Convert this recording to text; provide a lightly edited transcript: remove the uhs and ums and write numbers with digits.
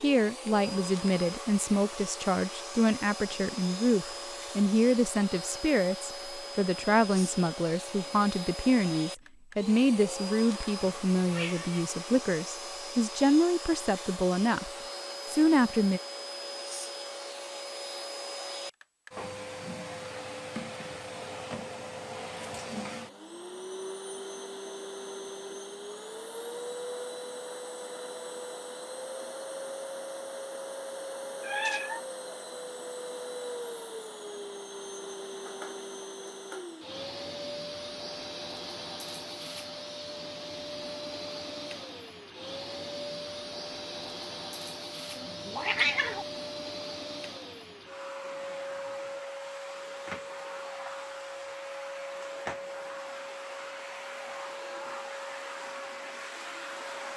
Here, light was admitted and smoke discharged through an aperture in the roof, and here the scent of spirits, for the traveling smugglers who haunted the Pyrenees had made this rude people familiar with the use of liquors, was generally perceptible enough. Soon after midnight,